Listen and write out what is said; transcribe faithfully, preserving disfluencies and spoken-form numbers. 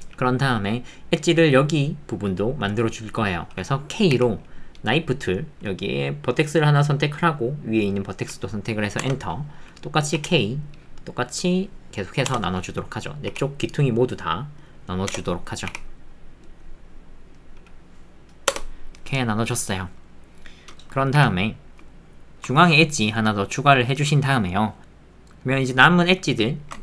그런 다음에 엣지를 여기 부분도 만들어 줄 거예요. 그래서 K로 나이프 툴, 여기에 버텍스를 하나 선택을 하고 위에 있는 버텍스도 선택을 해서 엔터, 똑같이 K, 똑같이 계속해서 나눠주도록 하죠. 네 쪽 귀퉁이 모두 다 나눠주도록 하죠. 이렇게 나눠줬어요. 그런 다음에 중앙에 엣지 하나 더 추가를 해주신 다음에요. 그러면 이제 남은 엣지들